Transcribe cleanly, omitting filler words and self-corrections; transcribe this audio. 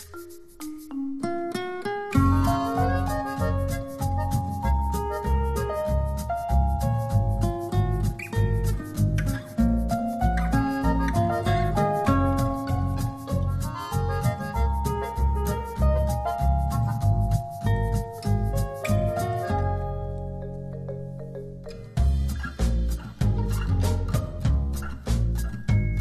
(no speech)